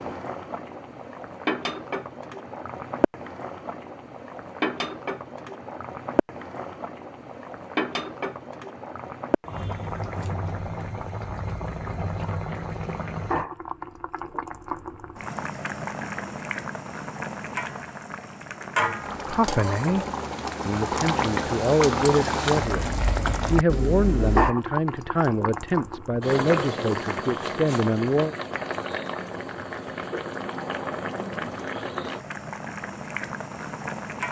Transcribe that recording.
Hafene, paying attention to all British brethren, we have warned them from time to time of attempts by their legislature to extend an unwarranted